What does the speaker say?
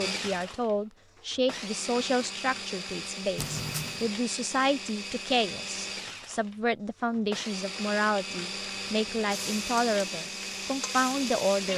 we are told, shape the social structure to its base, reduce society to chaos, subvert the foundations of morality, make life intolerable, confound the order